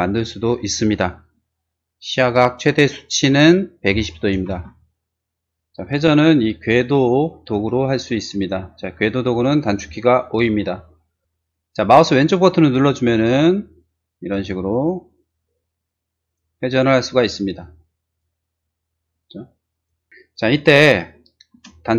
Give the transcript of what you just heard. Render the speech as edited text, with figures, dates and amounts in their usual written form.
만들 수도 있습니다. 시야각 최대 수치는 120도입니다. 자, 회전은 이 궤도 도구로 할 수 있습니다. 자, 궤도 도구는 단축키가 5입니다. 자, 마우스 왼쪽 버튼을 눌러주면은 이런 식으로 회전을 할 수가 있습니다. 자, 이때